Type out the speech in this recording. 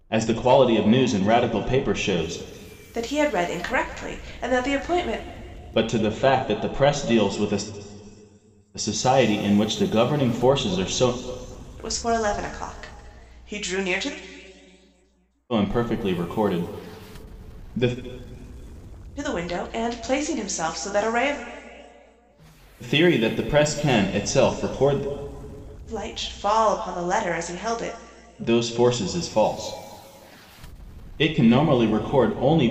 as the quality of news in radical paper shows that he had read incorrectly, and that the appointment, but to the fact that the press deals with a society in which the governing forces are so... It was for 11 o'clock. He drew near to... imperfectly recorded. To the window, and placing himself so that a ray of... The theory that the press can, itself, record... Light should fall upon the letter as he held it. Those forces is false. It can normally record only